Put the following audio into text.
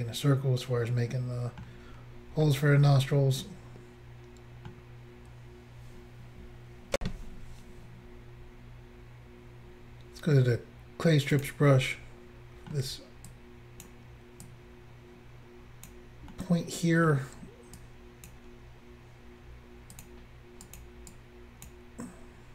in a circle as far as making the holes for the nostrils. Let's go to the clay strips brush. This point here,